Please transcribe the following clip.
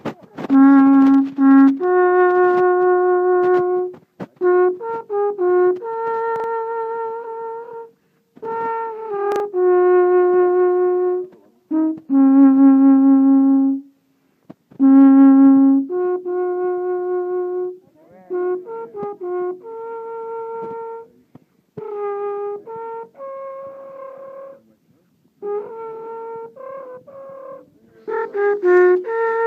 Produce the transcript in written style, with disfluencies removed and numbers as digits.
(no speech)